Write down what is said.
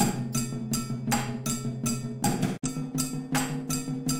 (no speech)